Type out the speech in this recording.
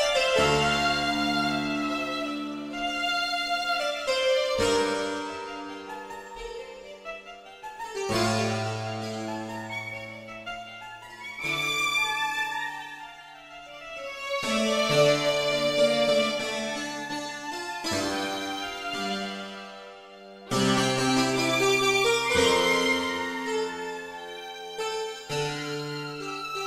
(no speech)